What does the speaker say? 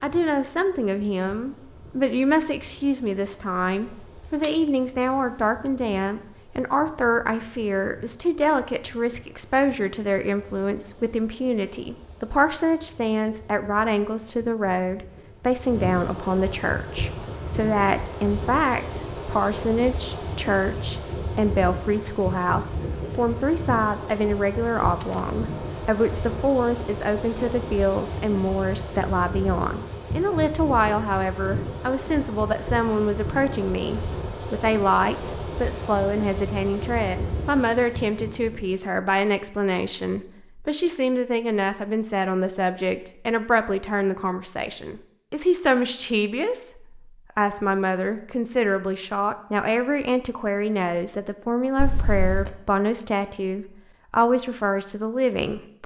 I do know something of him, but you must excuse me this time, for the evenings now are dark and damp, and Arthur, I fear, is too delicate to risk exposure to their influence with impunity. The parsonage stands at right angles to the road, facing down upon the church, so that, in fact, parsonage, church, and Belfried schoolhouse form 3 sides of an irregular oblong, of which the 4th is open to the fields and moors that lie beyond. In a little while, however, I was sensible that someone was approaching me, with a light, but slow and hesitating tread. My mother attempted to appease her by an explanation, but she seemed to think enough had been said on the subject, and abruptly turned the conversation. "Is he so mischievous?" asked my mother, considerably shocked. Now every antiquary knows that the formula of prayer Bonus Statu always refers to the living.